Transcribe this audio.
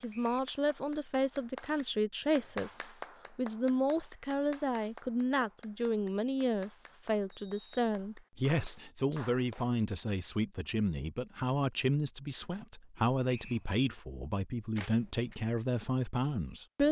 His march left on the face of the country traces which the most careless eye could not, during many years, fail to discern. Yes, it's all very fine to say sweep the chimney, but how are chimneys to be swept? How are they to be paid for by people who don't take care of their £5?